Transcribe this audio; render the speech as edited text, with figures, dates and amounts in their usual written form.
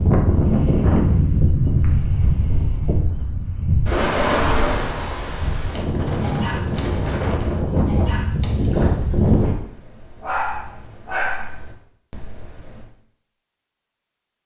(no speech)